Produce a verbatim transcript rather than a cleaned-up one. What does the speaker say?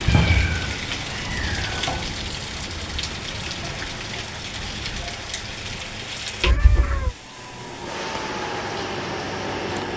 (no speech)